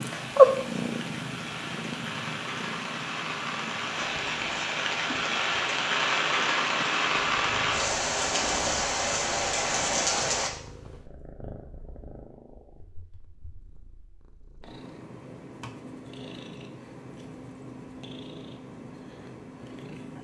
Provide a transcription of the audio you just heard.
(no speech)